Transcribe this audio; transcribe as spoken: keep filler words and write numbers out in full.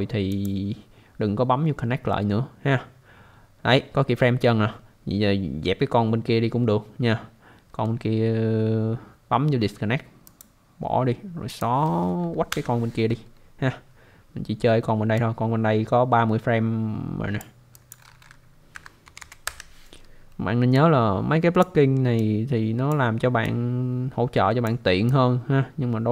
thì đừng có bấm vô connect lại nữa ha. Đấy, có keyframe chân nè. Bây giờ dẹp cái con bên kia đi cũng được nha. Con bên kia bấm vô disconnect, bỏ đi, rồi xóa quách cái con bên kia đi ha. Mình chỉ chơi con bên đây thôi. Con bên đây có ba mươi frame rồi nè. Bạn nên nhớ là mấy cái plugin này thì nó làm cho bạn hỗ trợ cho bạn tiện hơn ha, nhưng mà